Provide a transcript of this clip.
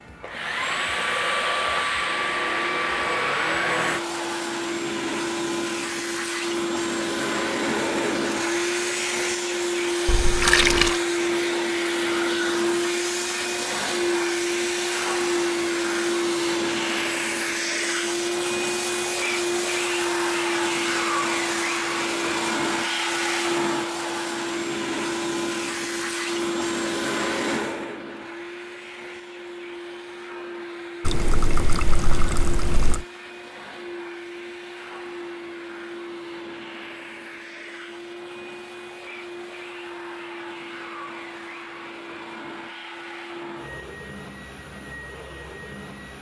(no speech)